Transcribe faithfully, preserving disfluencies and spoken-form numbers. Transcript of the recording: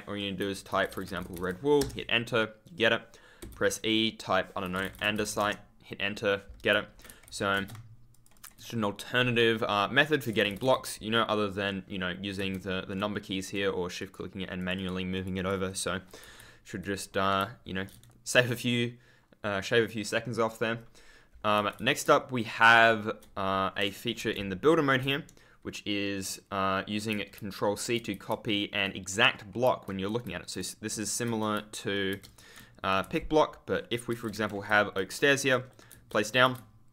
all you need to do is type, for example, red wool, hit enter, get it. Press E, type, I don't know, andesite, hit enter, get it. So it's an alternative uh, method for getting blocks, you know, other than, you know, using the, the number keys here or shift clicking it and manually moving it over. So should just, uh, you know, save a few, uh, shave a few seconds off there. Um, next up, we have uh, a feature in the builder mode here, which is uh, using control C to copy an exact block when you're looking at it. So this is similar to uh, pick block, but if we, for example, have oak stairs here, place down,